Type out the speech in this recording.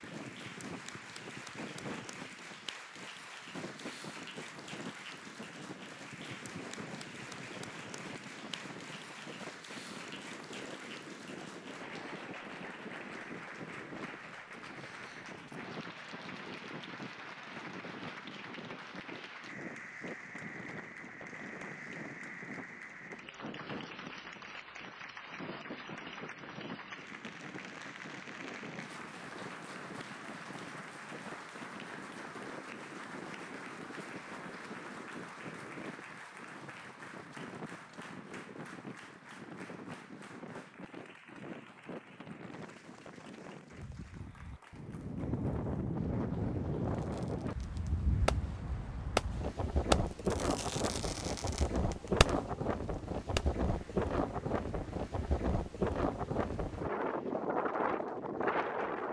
(no speech)